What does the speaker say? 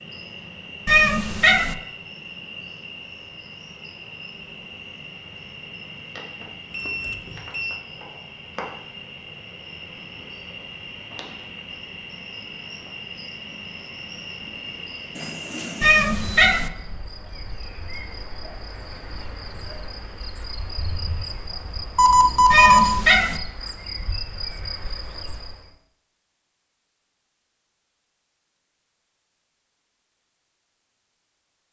(no speech)